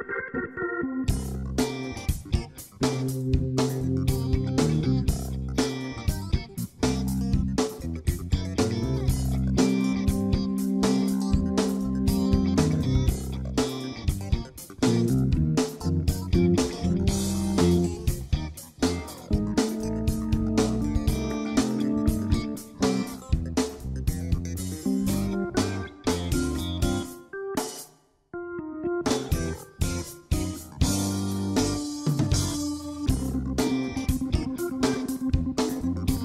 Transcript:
(no speech)